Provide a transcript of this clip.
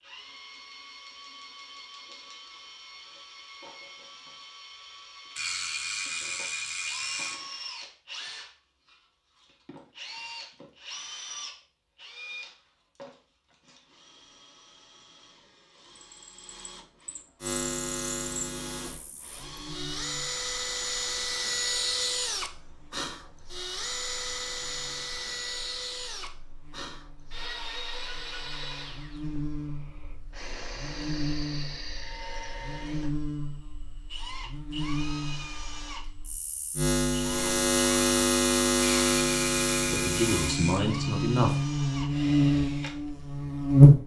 Continuous mind is not enough.